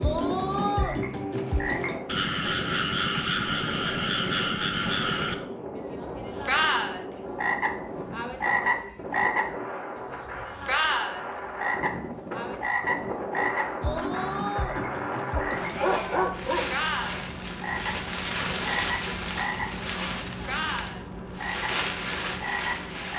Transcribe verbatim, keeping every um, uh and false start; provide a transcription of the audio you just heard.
(no speech)